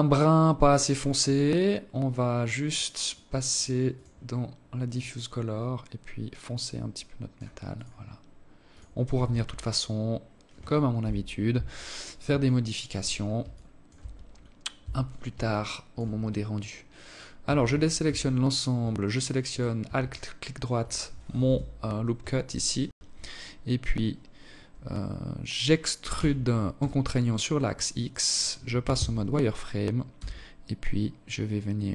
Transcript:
Un brun pas assez foncé, on va juste passer dans la diffuse color et puis foncer un petit peu notre métal. Voilà. On pourra venir de toute façon, comme à mon habitude, faire des modifications un peu plus tard au moment des rendus. Alors je désélectionne l'ensemble, je sélectionne Alt, clic droite, mon loop cut ici, et puis j'extrude en contraignant sur l'axe X, je passe au mode wireframe, et puis je vais venir